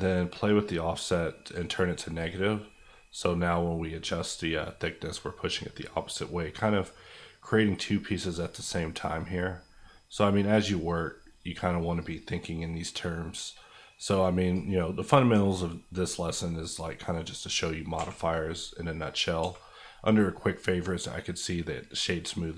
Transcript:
then play with the offset and turn it to negative. So now when we adjust the thickness, we're pushing it the opposite way, kind of creating two pieces at the same time here. So I mean, as you work, you kind of want to be thinking in these terms. So I mean, you know, the fundamentals of this lesson is like kind of just to show you modifiers in a nutshell. Under a quick favorites, I could see that shade smooth